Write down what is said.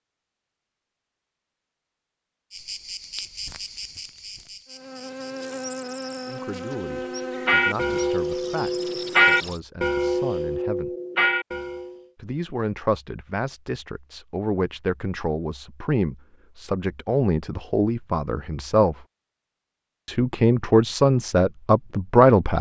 Incredulity could not disturb the fact that was as the sun in heaven. To these were entrusted vast districts over which their control was supreme, subject only to the Holy Father himself. Two came towards sunset up the bridle path